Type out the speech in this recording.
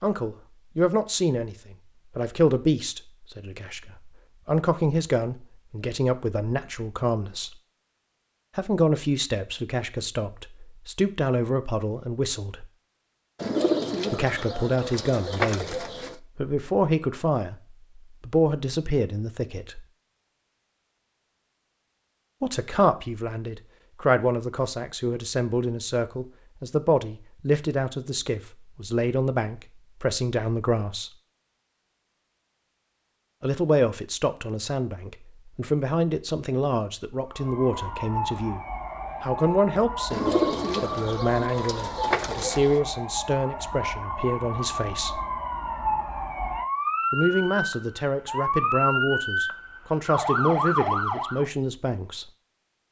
"Uncle, you have not seen anything, but I've killed a beast," said Lukashka, uncocking his gun and getting up with unnatural calmness. Having gone a few steps, Lukashka stopped, stooped down over a puddle and whistled. Lukashka pulled out his gun and aimed, but before he could fire, the boar had disappeared in the thicket. "What a carp you've landed!" cried one of the Cossacks who had assembled in a circle as the body, lifted out of the skiff, was laid on the bank, pressing down the grass. A little way off it stopped on a sandbank, and from behind it something large that rocked in the water came into view. "How can one help seeing it?" said the old man angrily, but a serious and stern expression appeared on his face. The moving mass of the Terek's rapid brown waters contrasted more vividly with its motionless banks.